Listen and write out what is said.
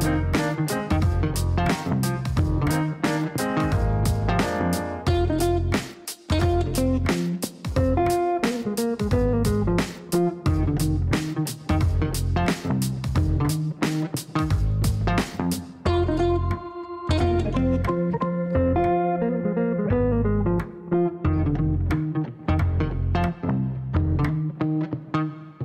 (no speech)